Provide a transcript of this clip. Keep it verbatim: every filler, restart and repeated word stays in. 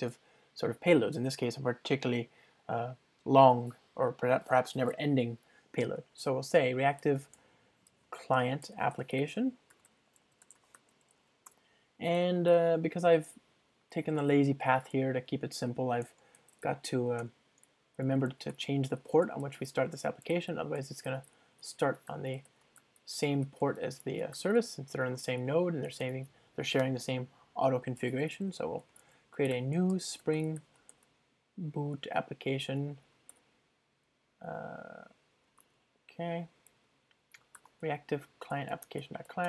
active sort of payloads. In this case, a particularly uh, long or perhaps never-ending payload. So we'll say reactive client application. And uh, because I've taken the lazy path here to keep it simple, I've got to uh, remember to change the port on which we start this application. Otherwise, it's going to start on the same port as the uh, service, since they're on the same node and they're saving, they're sharing the same auto configuration. So we'll create a new Spring Boot application. Uh, okay, reactive client application.class.